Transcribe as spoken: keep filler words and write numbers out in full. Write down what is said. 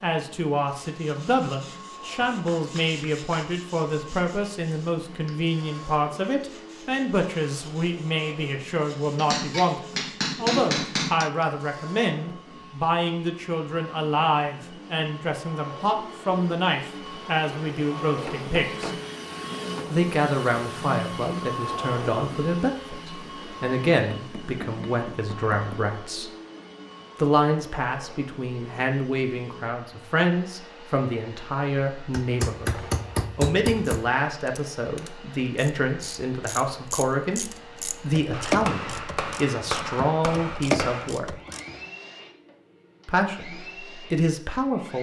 As to our city of Dublin, shambles may be appointed for this purpose in the most convenient parts of it, and butchers, we may be assured, will not be wanted, although I rather recommend buying the children alive and dressing them hot from the knife, as we do roasting pigs. They gather round a fire plug that is turned on for their benefit, and again become wet as drowned rats. The lines pass between hand-waving crowds of friends from the entire neighborhood. Omitting the last episode, the entrance into the House of Corrigan, the Italian is a strong piece of work. Passion. It is powerful